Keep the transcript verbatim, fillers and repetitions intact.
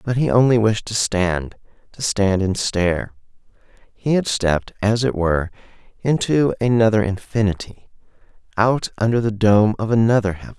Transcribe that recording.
But he only wished to stand, to stand and stare. He had stepped, as it were, into another infinity, out under the dome of another heaven.